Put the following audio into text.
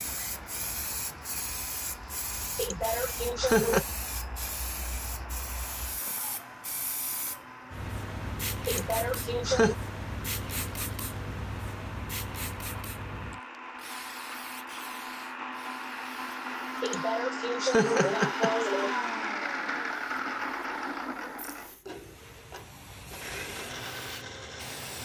(no speech)